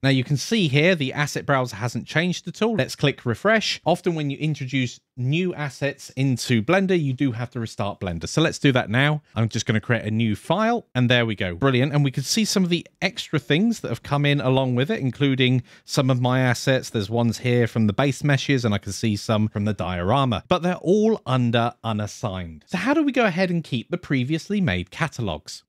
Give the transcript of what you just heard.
Now you can see here the asset browser hasn't changed at all. Let's click refresh. Often when you introduce new assets into Blender, you do have to restart Blender. So let's do that now. I'm just going to create a new file, and there we go. Brilliant. And we can see some of the extra things that have come in along with it, including some of my assets. There's ones here from the base meshes, and I can see some from the diorama, but they're all under unassigned. So how do we go ahead and keep the previously made catalogs?